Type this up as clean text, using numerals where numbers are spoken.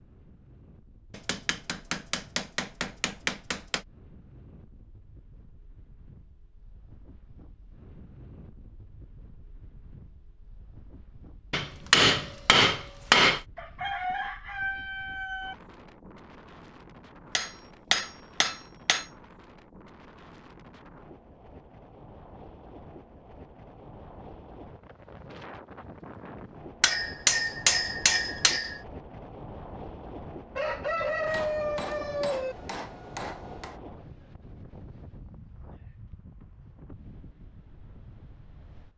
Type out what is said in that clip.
(no speech)